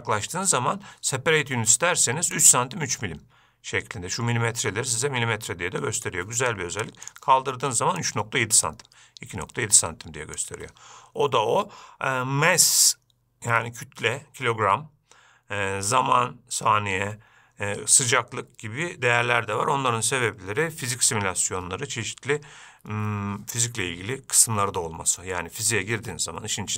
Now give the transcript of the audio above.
yaklaştığın zaman separate units derseniz 3 santim 3 milim şeklinde. Şu milimetreleri size milimetre diye de gösteriyor. Güzel bir özellik. Kaldırdığınız zaman 3.7 santim. 2.7 santim diye gösteriyor. O da o. Mass yani kütle, kilogram, zaman, saniye, sıcaklık gibi değerler de var. Onların sebepleri fizik simülasyonları, çeşitli fizikle ilgili kısımları da olması. Yani fiziğe girdiğiniz zaman işin içinde